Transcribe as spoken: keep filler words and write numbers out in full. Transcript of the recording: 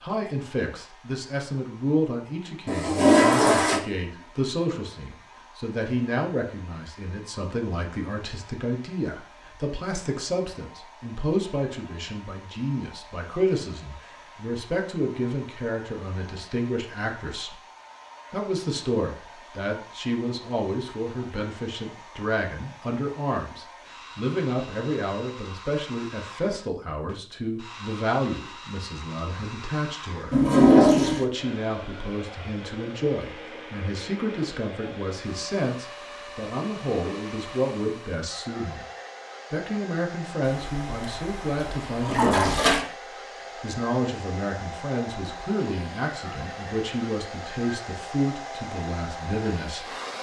High and fixed, this estimate ruled on each occasion to investigate the social scene, so that he now recognized in it something like the artistic idea, the plastic substance, imposed by tradition, by genius, by criticism, in respect to a given character on a distinguished actress. That was the story, that she was always, for her beneficent dragon, under arms, living up every hour, but especially at festal hours, to the value Missus Love had attached to her. This was what she now proposed to him to enjoy, and his secret discomfort was his sense that on the whole it was what would best suit him. Becking American Friends, whom I'm so glad to find joining. His knowledge of American Friends was clearly an accident of which he was to taste the fruit to the last bitterness.